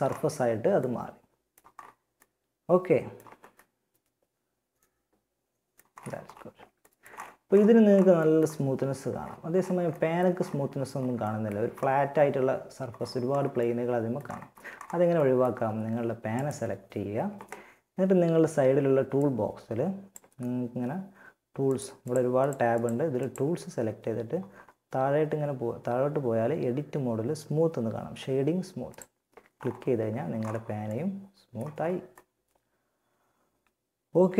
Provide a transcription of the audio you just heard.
Surface ആയിട്ട് അത് മാറി. ഓക്കെ, അപ്പോൾ ഇതിന് നിങ്ങൾക്ക് നല്ല സ്മൂത്ത്നെസ് കാണാം. അതേസമയം പാനക്ക് സ്മൂത്ത്നെസ് ഒന്നും കാണുന്നില്ല. ഒരു ഫ്ലാറ്റ് ആയിട്ടുള്ള സർഫസ്, ഒരുപാട് പ്ലെയിനുകൾ അതിന്മേൽ കാണാം. അതെങ്ങനെ ഒഴിവാക്കാം? നിങ്ങളുടെ പാന സെലക്ട് ചെയ്യുക. എന്നിട്ട് നിങ്ങളുടെ സൈഡിലുള്ള ടൂൾ ബോക്സിൽ ഇങ്ങനെ ടൂൾസ്, ഇവിടെ ഒരുപാട് ടാബ് ഉണ്ട്. ഇതിൽ ടൂൾസ് സെലക്ട് ചെയ്തിട്ട് താഴോട്ട് പോയാൽ എഡിറ്റ് മോഡിൽ സ്മൂത്ത് എന്ന് കാണാം, ഷെയ്ഡിങ് സ്മൂത്ത്. ക്ലിക്ക് ചെയ്ത് കഴിഞ്ഞാൽ നിങ്ങളുടെ പാനയും സ്മൂത്തായി. ഓക്കെ.